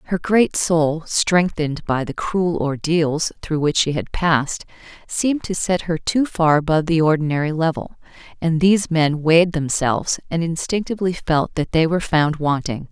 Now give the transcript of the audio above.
Her great soul, strengthened by the cruel ordeals through which she had passed, seemed to set her too far above the ordinary level, and these men weighed themselves and instinctively felt that they were found wanting.